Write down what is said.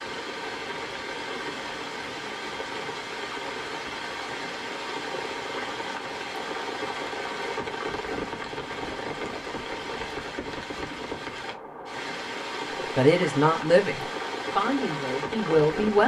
But it is not living. Finding Blake, he will be well.